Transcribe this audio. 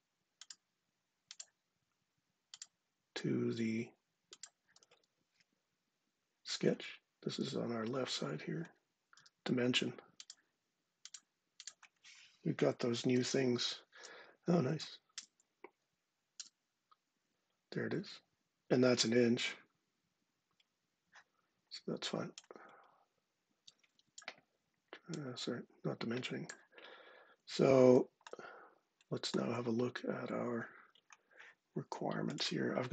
to the sketch. This is on our left side here. Dimension. We've got those new things. Oh, nice. There it is. And that's an inch. So that's fine. Sorry, not dimensioning. So let's now have a look at our requirements here.